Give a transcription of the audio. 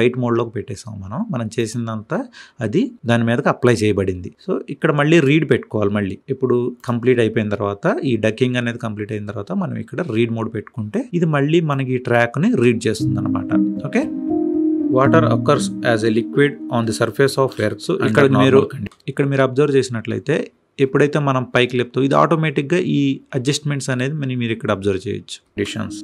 Flight మోడ్లోకి పెట్టేసాం. మనం చేసిందంతా అది దాని మీదకి అప్లై చేయబడింది. సో ఇక్కడ మళ్ళీ రీడ్ పెట్టుకోవాలి. మళ్ళీ ఇప్పుడు కంప్లీట్ అయిపోయిన తర్వాత ఈ డక్కింగ్ అనేది కంప్లీట్ అయిన తర్వాత మనం ఇక్కడ రీడ్ మోడ్ పెట్టుకుంటే ఇది మళ్ళీ మనకి ఈ ట్రాక్ని రీడ్ చేస్తుంది అనమాట. Okay, water occurs as a liquid on the surface of earth. So ఇక్కడ మీరు అబ్జర్వ్ చేసినట్లయితే ఎప్పుడైతే మనం పైకి లేపుతాం ఇది ఆటోమేటిక్గా ఈ అడ్జస్ట్మెంట్స్ అనేది మీరు ఇక్కడ అబ్జర్వ్ చేయొచ్చు.